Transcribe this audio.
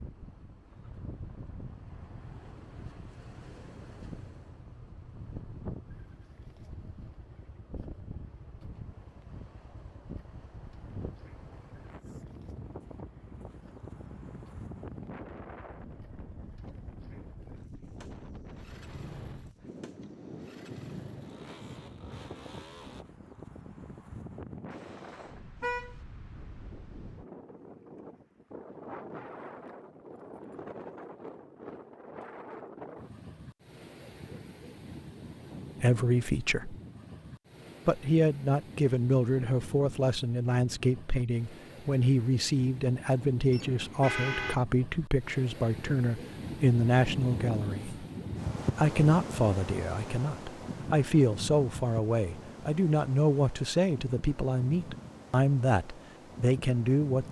Every feature. But he had not given Mildred her 4th lesson in landscape painting when he received an advantageous offer to copy 2 pictures by Turner in the National Gallery. "I cannot, father dear, I cannot. I feel so far away. I do not know what to say to the people I meet. I'm that. They can do what